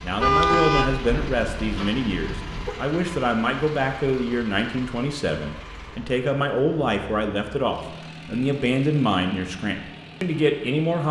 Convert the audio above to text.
Now that my Roma has been at rest these many years, I wish that I might go back to the year 1927 and take up my old life where I left it off, in the abandoned mine near Scranton. To get any more